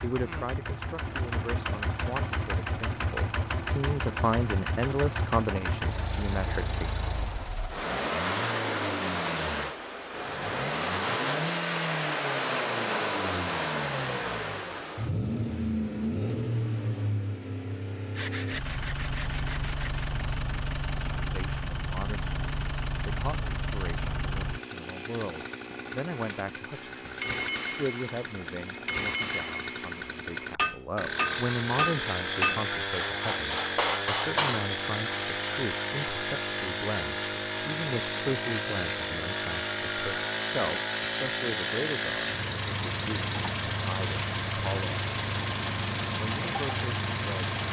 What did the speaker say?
He would have tried to construct the universe on a quantitative principle, seeming to find an endless combination of geometric figures. They caught inspiration from the world. Then I went back to Hutchinson, stood without moving, and looked down on the big town below. When in modern times we contemplate the heavens, a certain amount of scientific truth imperceptibly blends, even with cursory glance at the unscientific truth itself, especially the greater God, which is deep, hiding, hollow. When universals spread